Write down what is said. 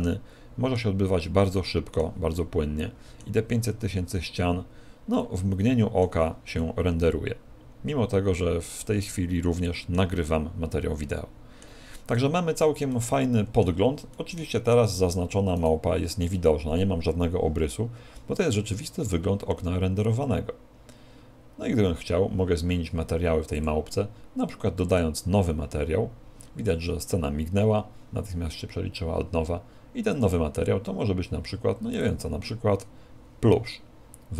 może się odbywać bardzo szybko, bardzo płynnie i te 500 tysięcy ścian w mgnieniu oka się renderuje. Mimo tego, że w tej chwili również nagrywam materiał wideo. Także mamy całkiem fajny podgląd. Oczywiście teraz zaznaczona małpa jest niewidoczna, nie mam żadnego obrysu, bo to jest rzeczywisty wygląd okna renderowanego. No i gdybym chciał, mogę zmienić materiały w tej małpce, na przykład dodając nowy materiał. Widać, że scena mignęła, natychmiast się przeliczyła od nowa i ten nowy materiał to może być na przykład, no nie wiem co, na przykład plusz.